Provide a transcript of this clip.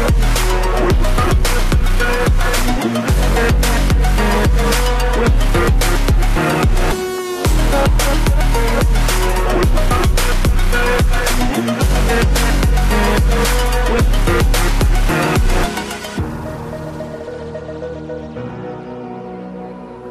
(no speech)